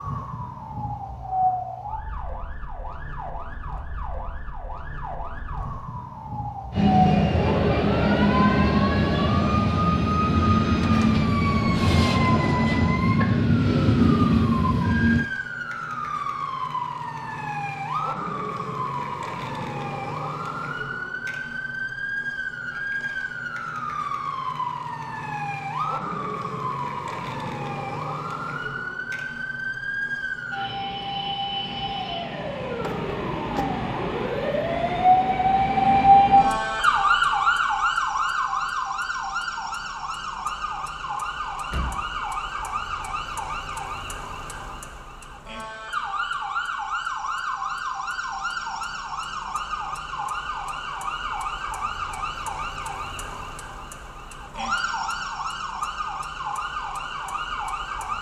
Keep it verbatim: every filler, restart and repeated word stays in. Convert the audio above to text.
(no speech)